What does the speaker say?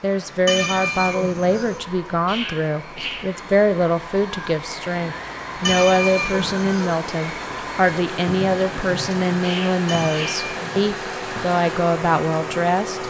There's very hard bodily labor to be gone through, with very little food to give strength. No other person in Milton, hardly any other person in England knows me, though I go about well dressed,